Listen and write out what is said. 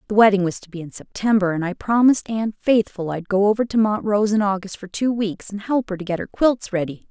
The wedding was to be in September, and I promised Anne faithful I'd go over to Montrose in August for 2 weeks and help her to get her quilts ready.